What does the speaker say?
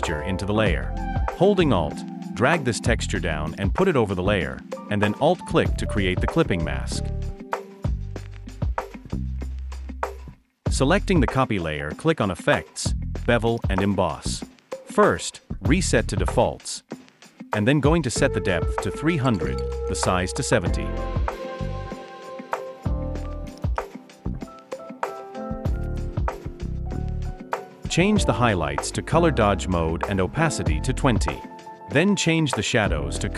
texture into the layer. Holding Alt, drag this texture down and put it over the layer, and then Alt-click to create the clipping mask. Selecting the copy layer, click on Effects, Bevel, and Emboss. First, reset to defaults, and then going to set the depth to 300, the size to 70. Change the highlights to color dodge mode and opacity to 20. Then change the shadows to